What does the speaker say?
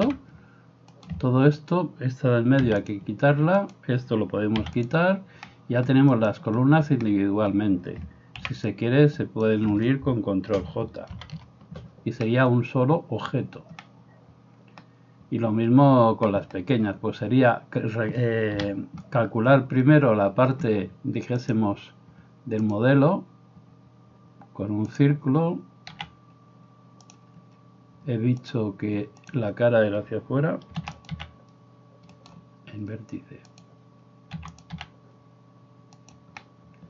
todo esto, esta del medio hay que quitarla, esto lo podemos quitar. Ya tenemos las columnas individualmente. Si se quiere se pueden unir con control J y sería un solo objeto. Y lo mismo con las pequeñas, pues sería calcular primero la parte, dijésemos, del modelo con un círculo. He dicho que la cara era hacia afuera en vértice.